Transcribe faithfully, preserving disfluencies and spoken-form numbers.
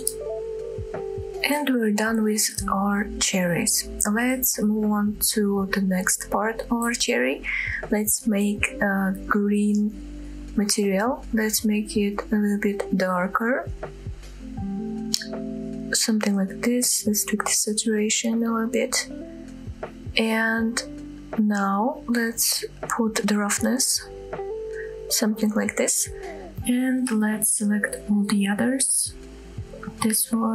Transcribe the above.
And we're done with our cherries. Let's move on to the next part of our cherry. Let's make a green material. Let's make it a little bit darker. Something like this. Let's tweak the saturation a little bit. And now let's put the roughness. Something like this. And let's select all the others. This one.